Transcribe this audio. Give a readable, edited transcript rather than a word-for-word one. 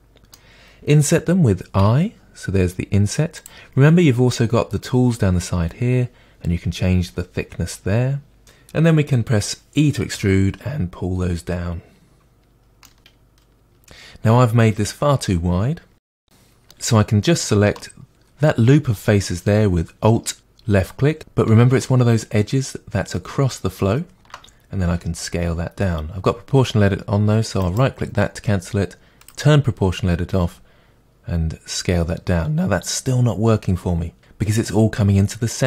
Inset them with I, so there's the inset. Remember, you've also got the tools down the side here, and you can change the thickness there. And then we can press E to extrude and pull those down. Now I've made this far too wide, so I can just select that loop of faces there with Alt left click, but remember it's one of those edges that's across the flow, and then I can scale that down. I've got proportional edit on those, so I'll right click that to cancel it, turn proportional edit off, and scale that down. Now that's still not working for me because it's all coming into the center.